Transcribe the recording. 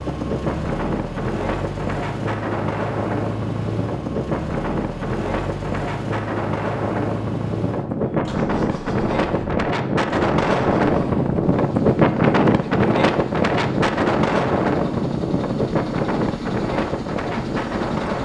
(no speech)